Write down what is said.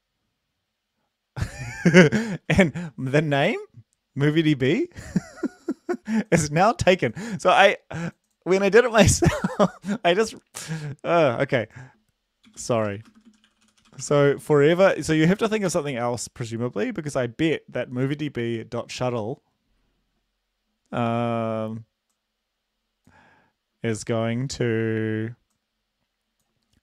And the name, MovieDB, is now taken. So when I did it myself, I just, okay. Sorry. So forever, so you have to think of something else, presumably, because I bet that MovieDB.shuttle is going to